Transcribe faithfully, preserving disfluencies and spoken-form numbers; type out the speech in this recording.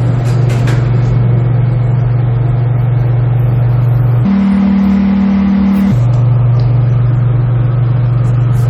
(no speech)